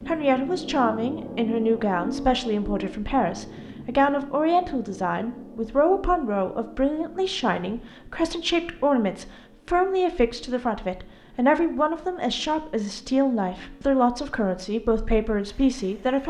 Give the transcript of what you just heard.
Henrietta was charming in her new gown, specially imported from Paris, a gown of oriental design, with row upon row of brilliantly shining, crescent-shaped ornaments firmly affixed to the front of it, and every one of them as sharp as a steel knife. There are lots of currency, both paper and specie, that are